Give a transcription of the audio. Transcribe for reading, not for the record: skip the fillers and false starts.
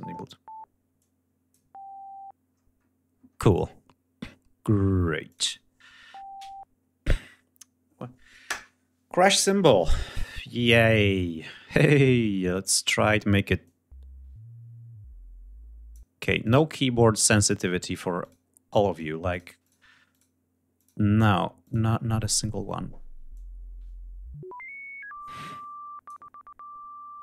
Cool. Great. Crash symbol. Yay. Hey, let's try to make it. Okay, no keyboard sensitivity for all of you. Like, no, not a single one.